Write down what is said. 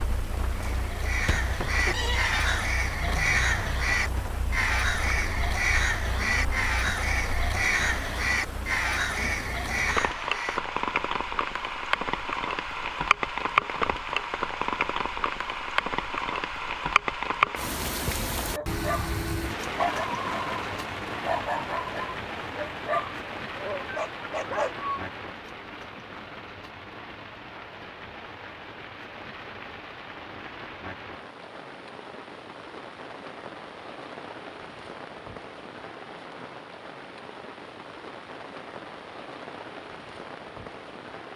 (no speech)